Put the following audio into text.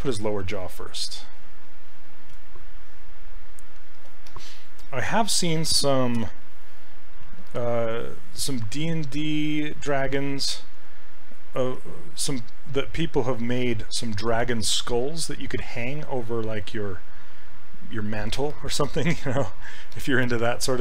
put his lower jaw first. I have seen some D&D dragons, that people have made some dragon skulls that you could hang over like your mantle or something, you know, if you're into that sort of